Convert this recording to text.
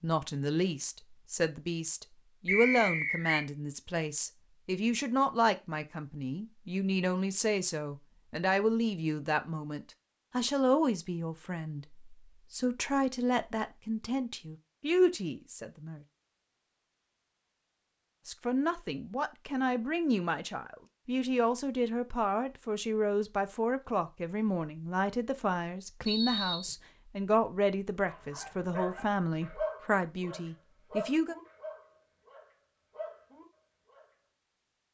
"Not in the least," said the beast. "You alone command in this place. If you should not like my company, you need only say so, and I will leave you that moment." "I shall always be your friend, so try to let that content you." "Beauty," said the merchant, "ask for nothing. What can I bring you, my child?" Beauty also did her part, for she rose by 4 o'clock every morning, lighted the fires, cleaned the house, and got ready the breakfast for the whole family. Cried Beauty, "If you go